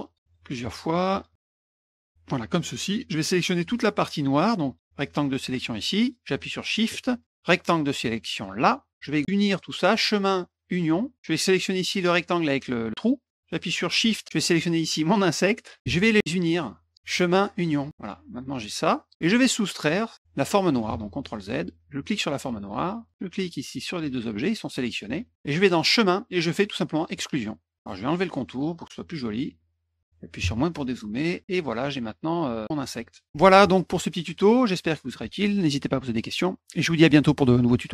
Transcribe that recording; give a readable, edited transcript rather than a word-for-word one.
plusieurs fois. Voilà, comme ceci. Je vais sélectionner toute la partie noire, donc rectangle de sélection ici. J'appuie sur Shift, rectangle de sélection là. Je vais unir tout ça, chemin, union. Je vais sélectionner ici le rectangle avec le trou. J'appuie sur Shift, je vais sélectionner ici mon insecte. Je vais les unir. Chemin, union. Voilà, maintenant j'ai ça. Et je vais soustraire la forme noire, donc CTRL Z. Je clique sur la forme noire. Je clique ici sur les deux objets, ils sont sélectionnés. Et je vais dans chemin et je fais tout simplement exclusion. Alors je vais enlever le contour pour que ce soit plus joli. J'appuie sur moins pour dézoomer. Et voilà, j'ai maintenant mon insecte. Voilà donc pour ce petit tuto. J'espère qu'il vous sera utile. N'hésitez pas à poser des questions. Et je vous dis à bientôt pour de nouveaux tutos.